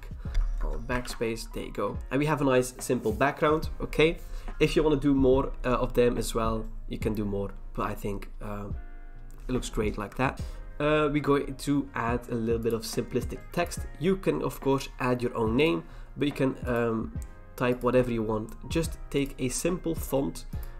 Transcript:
backspace, there you go. And we have a nice simple background, okay? If you want to do more of them as well, you can do more, but I think it looks great like that. We're going to add a little bit of simplistic text. You can of course add your own name, but you can type whatever you want. Just take a simple font